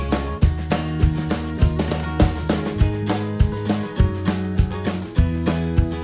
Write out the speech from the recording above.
(no speech)